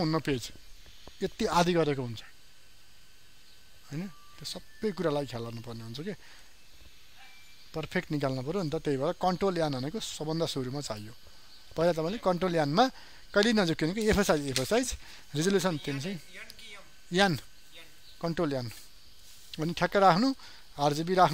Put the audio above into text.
हुन्न पेज यति आदि गरेको हुन्छ हैन त्यो सबै कुरालाई ख्याल गर्नुपर्ने हुन्छ के पर्फेक्ट निकाल्नु पर्यो नि त त्यही भएर कन्ट्रोल यान भनेको सबभन्दा सुरुमा चाहियो पहिला तपाईले कन्ट्रोल यानमा कहिले नझुक्किनु कि एफ साइज रिजोल्युसन 300 यान कन्ट्रोल यान अनि ठ्याक्क राख्नु आरजीबी राख्नु